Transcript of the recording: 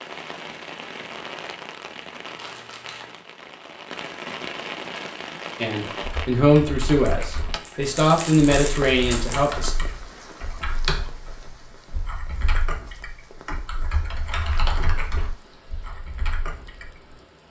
And home through Suez. They stopped in the Mediterranean to help the...